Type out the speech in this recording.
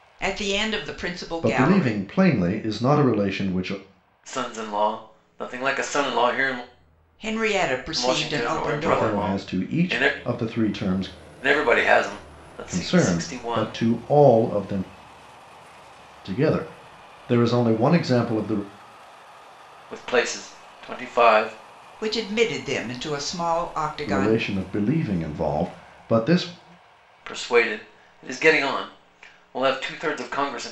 At the end of the principal gallery. But believing plainly is not a relation which... Sons-in-law. Nothing like a son-in-law here in Henrietta perceived an open door. As to each of the three terms. And everybody has them. That's concerned, 61. But to all of them together. There is only one example of the... With places, 25. Which admitted them into a small octagon. Relation of believing involved, but this... Persuaded. It is getting on. We'll have 2/3 of Congress